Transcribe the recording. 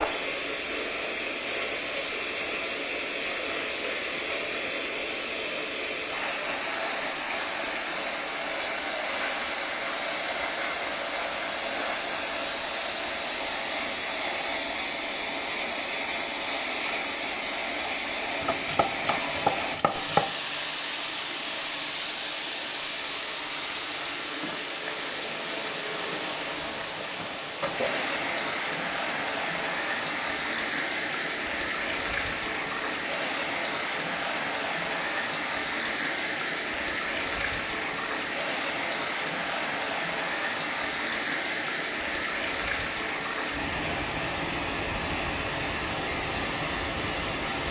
(no speech)